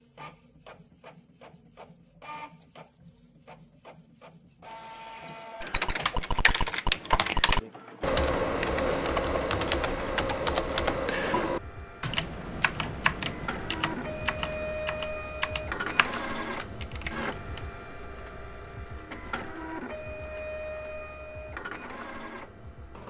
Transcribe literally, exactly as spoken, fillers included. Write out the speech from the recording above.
(no speech)